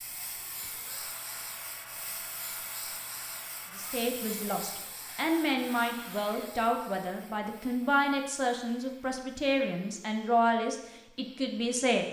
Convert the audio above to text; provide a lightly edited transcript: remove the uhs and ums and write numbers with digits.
The state was lost, and men might well doubt whether, by the combined exertions of Presbyterians and Royalists, it could be saved.